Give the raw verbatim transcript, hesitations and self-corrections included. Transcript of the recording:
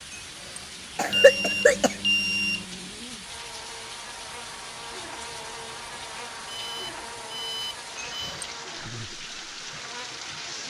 (no speech)